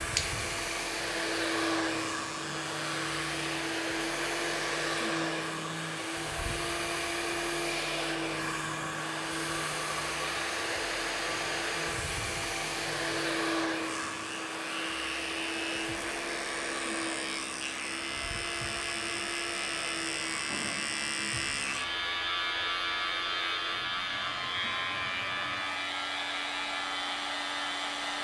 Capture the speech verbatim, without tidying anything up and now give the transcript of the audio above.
(no speech)